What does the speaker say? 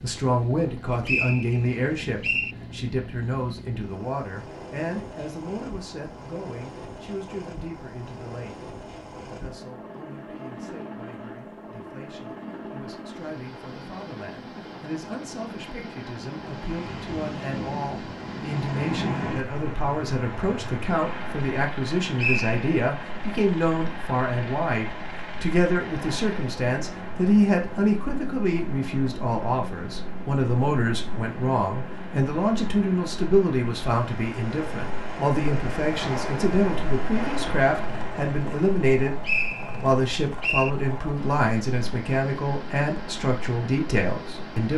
The strong wind caught the ungainly airship. She dipped her nose into the water, and as the motor was set going, she was driven deeper into the lake. The vessel only being saved by her deflation, he was striving for the fatherland, and his unselfish patriotism appealed to an all. The intimation that other powers had approached the Count for the acquisition of his idea became known far and wide, together with the circumstance that he had unequivocally refused all offers. One of the motors went wrong, and the longitudinal stability was found to be indifferent. All the imperfections incidental to the previous craft had been eliminated, while the ship followed improved lines in its mechanical and structural details.